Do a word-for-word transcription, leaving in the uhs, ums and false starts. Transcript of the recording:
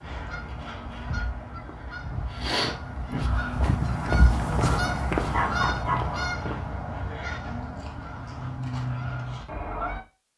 (no speech)